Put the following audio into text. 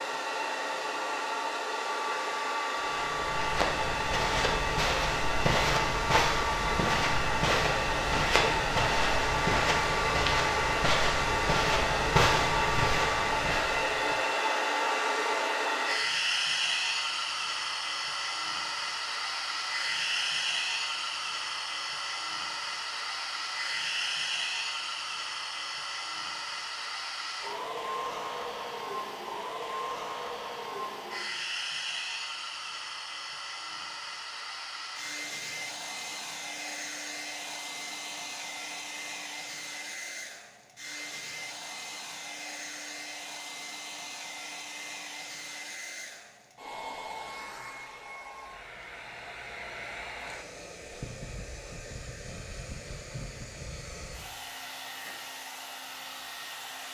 (no speech)